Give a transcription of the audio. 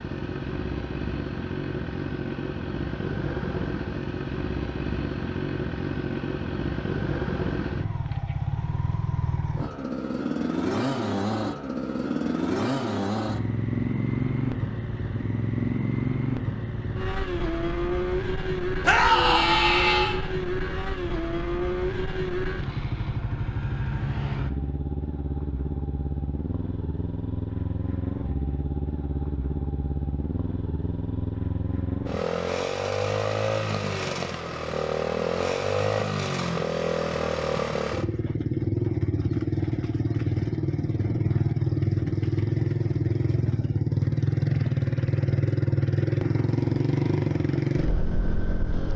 (no speech)